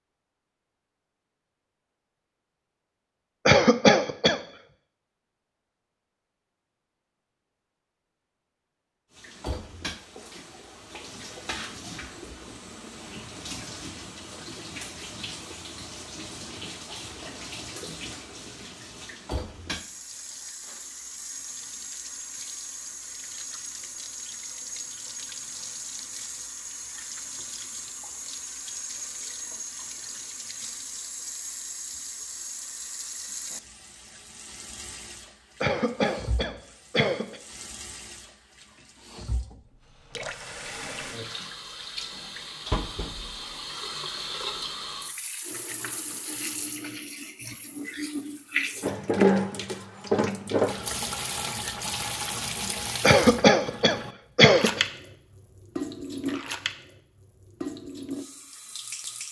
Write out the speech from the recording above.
(no speech)